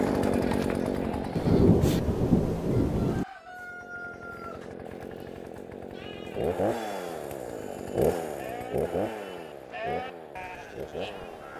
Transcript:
(no speech)